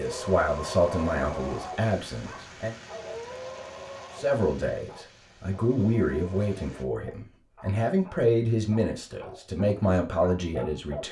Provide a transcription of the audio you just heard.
while the salt in my uncle was absent, and several days I grew weary of waiting for him, and having prayed his ministers to make my apology at his return,